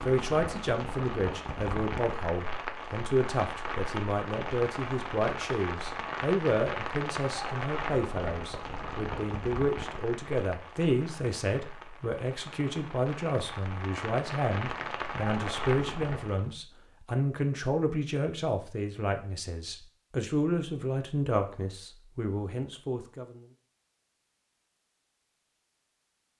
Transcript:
So he tried to jump from the bridge over a bog hole onto a tuft that he might not dirty his bright shoes. They were a princess and her playfellows, who had been bewitched altogether. These, they said, were executed by the draftsman, whose right hand, when under spiritual influence, uncontrollably jerks off these likenesses. As rulers of light and darkness, we will henceforth govern them.